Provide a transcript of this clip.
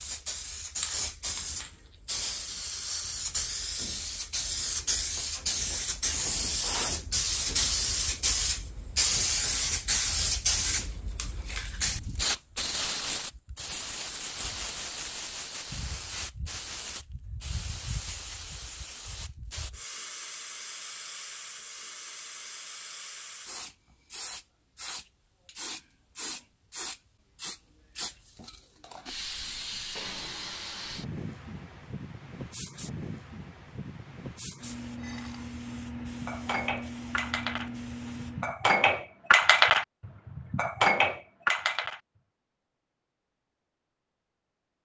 (no speech)